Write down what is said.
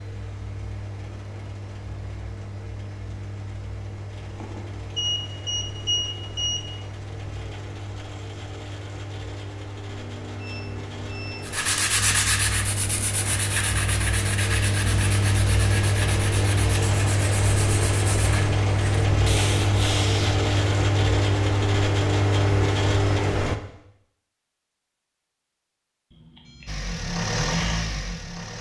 (no speech)